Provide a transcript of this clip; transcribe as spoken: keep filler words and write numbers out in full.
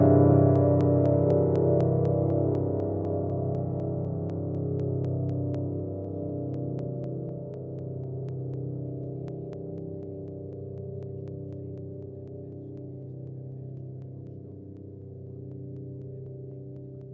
(no speech)